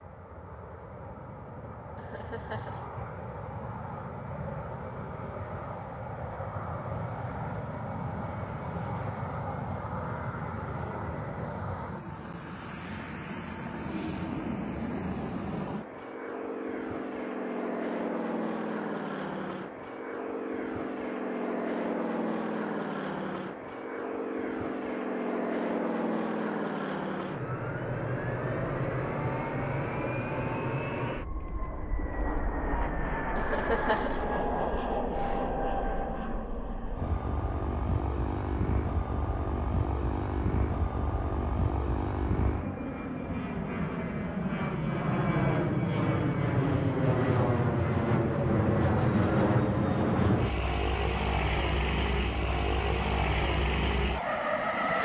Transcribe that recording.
(no speech)